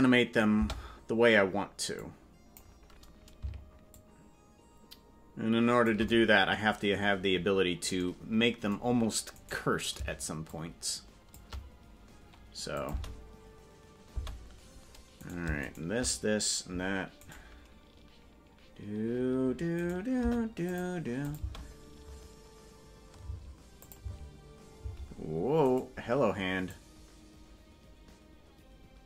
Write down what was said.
animate them the way I want to. And in order to do that, I have to have the ability to make them almost cursed at some points. So, alright, and this, and that. Do. Whoa, hello, hand.